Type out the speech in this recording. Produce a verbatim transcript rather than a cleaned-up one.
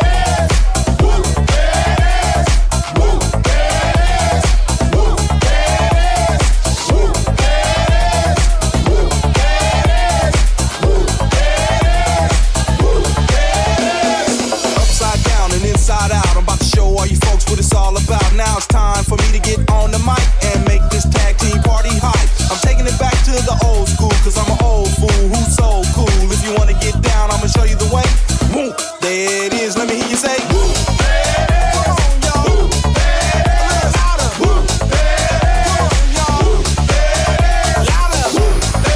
(no speech)